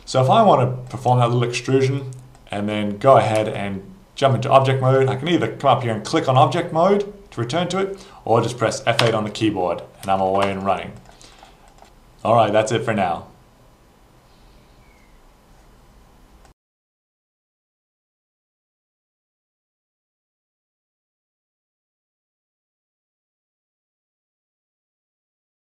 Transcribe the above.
So if I want to perform that little extrusion and then go ahead and jump into object mode, I can either come up here and click on object mode to return to it, or just press F8 on the keyboard and I'm away and running. Alright, that's it for now.